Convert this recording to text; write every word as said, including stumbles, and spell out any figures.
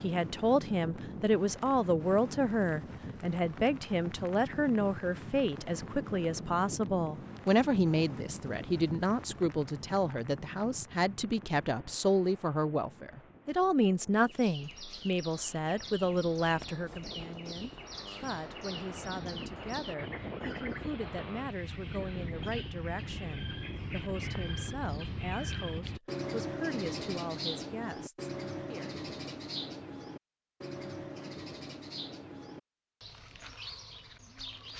He had told him that it was all the world to her, and had begged him to let her know her fate as quickly as possible. Whenever he made this threat, he did not scruple to tell her that the house had to be kept up solely for her welfare. "It all means nothing," Mabel said with a little laugh to her companion. But when he saw them together, he concluded that matters were going in the right direction. The host himself, as host, was courteous to all his guests. Here.